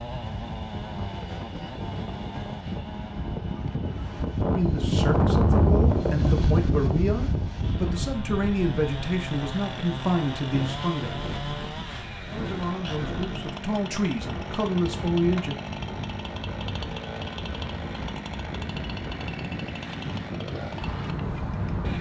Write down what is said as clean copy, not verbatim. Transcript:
The surface of the wall and the point where we are, but the subterranean vegetation was not confined to these fungi. Further on those groups of tall trees and colorless foliage.